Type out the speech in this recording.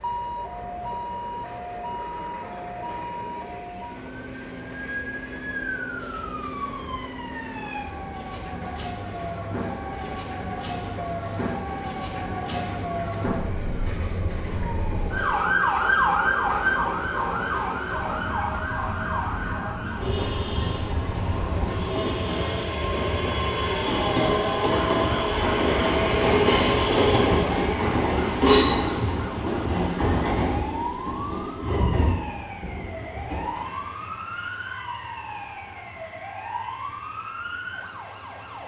(no speech)